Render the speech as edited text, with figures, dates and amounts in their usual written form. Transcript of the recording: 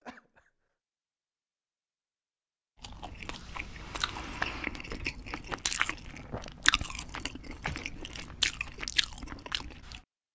(no speech)